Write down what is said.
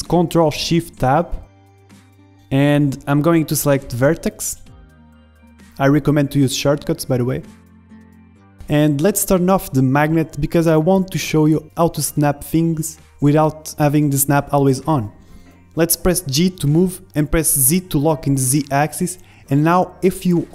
Ctrl-Shift-Tab, and I'm going to select Vertex. I recommend to use shortcuts, by the way. And let's turn off the magnet because I want to show you how to snap things without having the snap always on. Let's press G to move and press Z to lock in the Z axis. And now if you